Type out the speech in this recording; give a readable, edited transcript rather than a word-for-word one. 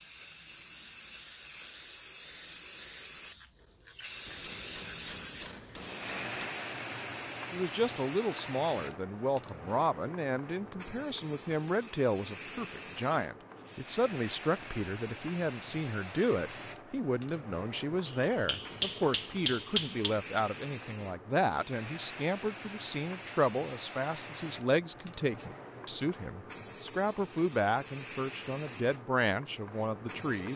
He was just a little smaller than Welcome Robin, and in comparison with him, Redtail was a perfect giant. It suddenly struck Peter that if he hadn't seen her do it, he wouldn't have known she was there. Of course, Peter couldn't be left out of anything like that, and he scampered for the scene of trouble as fast as his legs could take him. To suit him, Scrapper flew back and perched on a dead branch of one of the trees